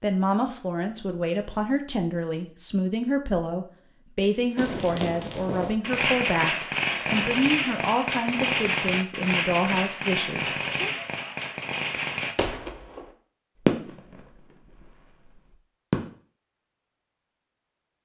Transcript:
Then Mamma Florence would wait upon her tenderly, smoothing her pillow, bathing her forehead, or rubbing her full back, and bringing her all kinds of good things in the dollhouse dishes.